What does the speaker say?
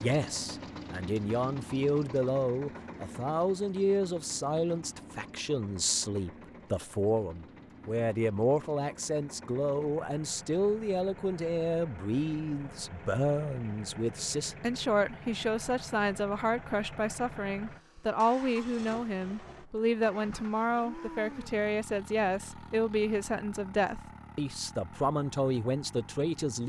Yes, and in yon field below, 1,000 years of silenced factions sleep. The Forum, where the immortal accents glow, and still the eloquent air breathes, burns with In short, he shows such signs of a heart crushed by suffering, that all we who know him believe that when tomorrow the fair Quiteria says yes, it will be his sentence of death. The promontory whence the traitors